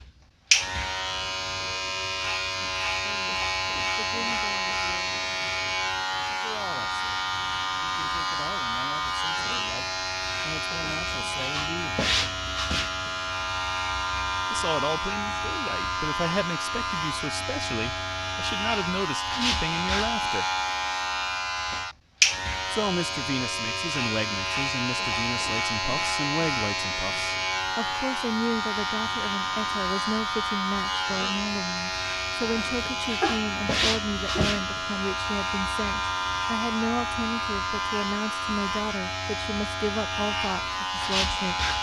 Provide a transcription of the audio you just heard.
Saw it all plain as daylight, but if I hadn't expected you so especially, I should not have noticed anything in your laughter. So Mr. Venus mixes and Weg mixes, and Mr. Venus lights and puffs, and Weg lights and puffs. Of course I knew that the daughter of an Eta was no fitting match for a normal one, so when Chokichi came and told me the errand upon which he had been sent, I had no alternative but to announce to my daughter that she must give up all thought of his lordship.